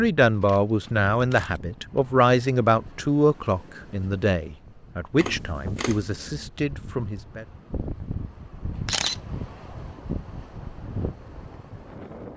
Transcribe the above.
Harry Dunbar was now in the habit of rising about 2 o'clock in the day, at which time he was assisted from his bed